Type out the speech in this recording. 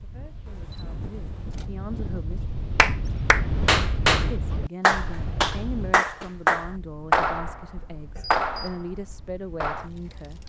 Beyond the homeless. Hissed again and again. Cain emerged from the barn door with a basket of eggs. Then Alida sped away to meet her.